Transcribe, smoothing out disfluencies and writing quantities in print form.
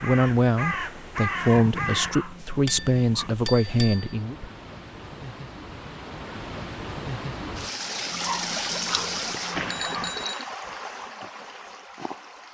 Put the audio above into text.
When unwound, they formed a strip 3 spans of a great hand in which